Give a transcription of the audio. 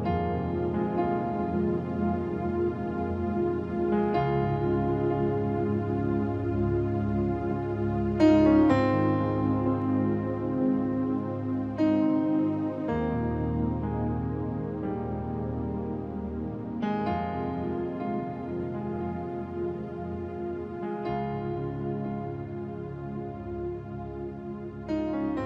(no speech)